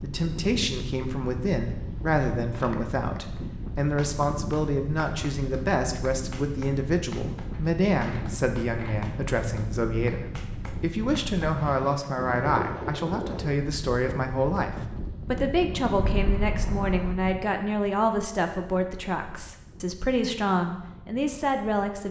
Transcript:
The temptation came from within rather than from without, and the responsibility of not choosing the best rested with the individual. "Madame," said the young man, addressing Zobeida, "if you wish to know how I lost my right eye, I shall have to tell you the story of my whole life." But the big trouble came the next morning when I had got nearly all the stuff aboard the trucks. Pretty strong, and these sad relics of